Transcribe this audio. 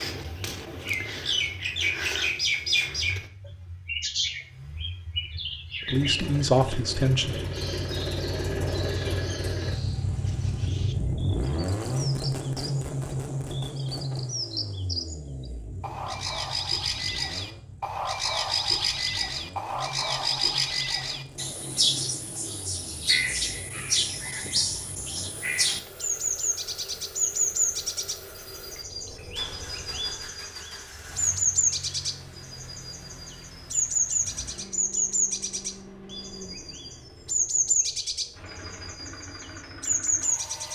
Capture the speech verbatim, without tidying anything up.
At least ease off his tension.